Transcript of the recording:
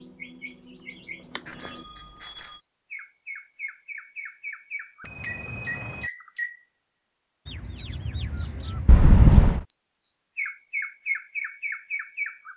(no speech)